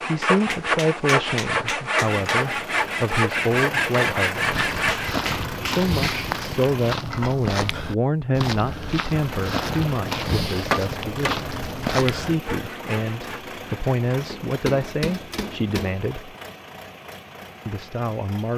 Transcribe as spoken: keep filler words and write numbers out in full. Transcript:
He seemed a trifle ashamed, however, of his old lightheartedness, so much so that Mona warned him not to tamper too much with his disposition. I was sleepy, and the point is, what did I say? She demanded. Bestow a mark